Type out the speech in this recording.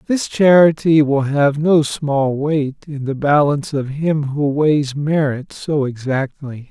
This charity will have no small weight in the balance of him who weighs merit so exactly.